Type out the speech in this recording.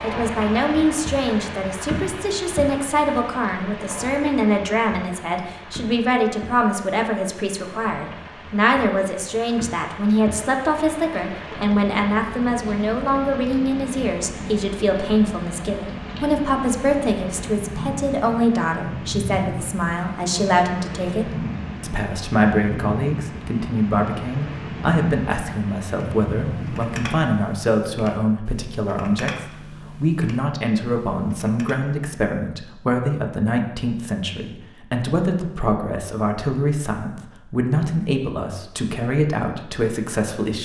It was by no means strange that a superstitious and excitable Carn, with a sermon and a dram in his head, should be ready to promise whatever his priest required. Neither was it strange that, when he had slept off his liquor, and when anathemas were no longer ringing in his ears, he should feel painful misgiving. "One of Papa's birthday gifts to his petted only daughter," she said with a smile, as she allowed him to take it. "It's past, my brave colleagues," continued Barbicane. "I have been asking myself whether, while confining ourselves to our own particular objects, we could not enter upon some grand experiment worthy of the 19th century, and whether the progress of artillery science would not enable us to carry it out to a successful issue.